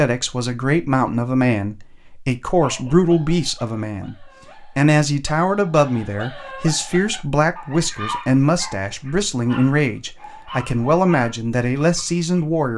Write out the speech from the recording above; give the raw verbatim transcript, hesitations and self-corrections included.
Melchizedek was a great mountain of a man, a coarse, brutal beast of a man. And as he towered above me there, his fierce black whiskers and mustache bristling in rage, I can well imagine that a less seasoned warrior